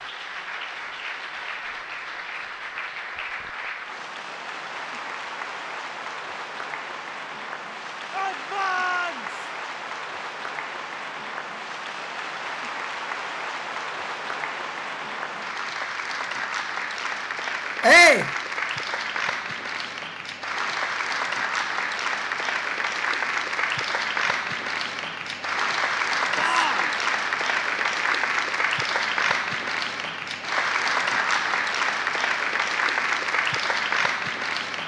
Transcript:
Hey!